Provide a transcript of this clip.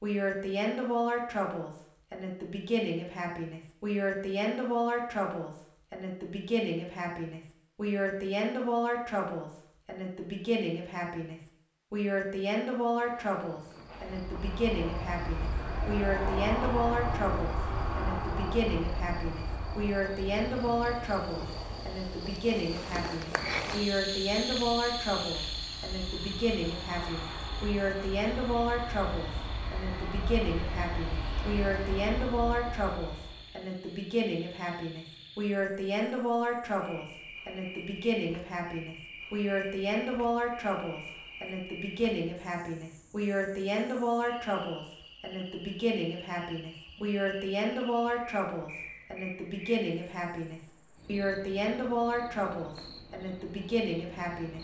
We are at the end of all our troubles and at the beginning of happiness. We are at the end of all our troubles and at the beginning of happiness. We are at the end of all our troubles and at the beginning of happiness. We are at the end of all our troubles and at the beginning of happiness. We are at the end of all our troubles and at the beginning of happiness. We are at the end of all our troubles and at the beginning of happiness. We are at the end of all our troubles and at the beginning of happiness. We are at the end of all our troubles and at the beginning of happiness. We are at the end of all our troubles and at the beginning of happiness. We are at the end of all our troubles and at the beginning of happiness. We are at the end of all our troubles and at the beginning of happiness. We are at the end of all our troubles and at the beginning of happiness. We are at the end of all our troubles and at the beginning of happiness. We are at the end of all our troubles and at the beginning of happiness.